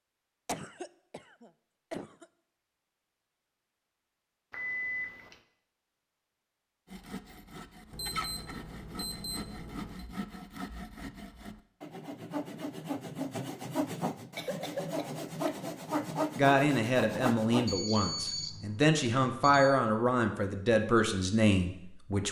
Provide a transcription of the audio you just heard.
Got in ahead of Emmeline but once, and then she hung fire on a rhyme for the dead person's name.